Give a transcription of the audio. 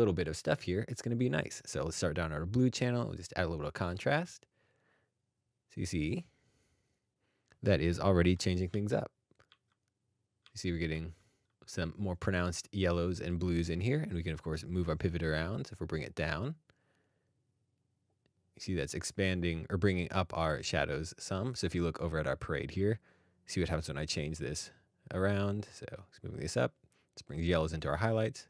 little bit of stuff here, it's going to be nice. So let's start down our blue channel. We'll just add a little bit of contrast. So you see that is already changing things up. You see we're getting some more pronounced yellows and blues in here. And we can, of course, move our pivot around. So if we bring it down, you see that's expanding or bringing up our shadows some. So if you look over at our parade here, see what happens when I change this around. So let's move this up. Let's bring the yellows into our highlights.